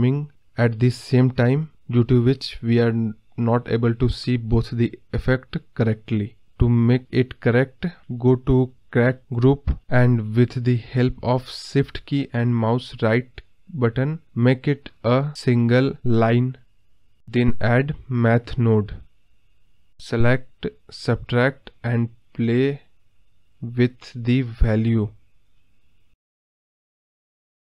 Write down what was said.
at the same time, due to which we are not able to see both the effect correctly. To make it correct, go to crack group and with the help of shift key and mouse right button, make it a single line. Then add math node. Select subtract and play with the value.